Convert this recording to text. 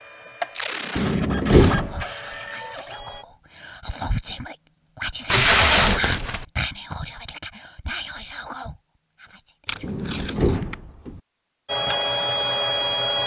(no speech)